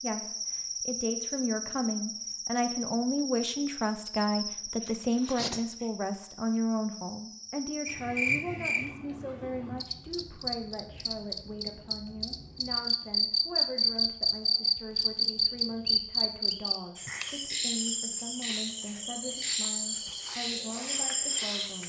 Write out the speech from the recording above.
Yes, it dates from your coming, and I can only wish and trust, Guy, that the same brightness will rest on your own home. And dear Charlie, you will not miss me so very much. Do pray let Charlotte wait upon you. Nonsense. Whoever dreamt that my sisters were to be 3 monkeys tied to a dog? Looked at Amy for some moments, then said with a smile, I was wrong about the glowworm.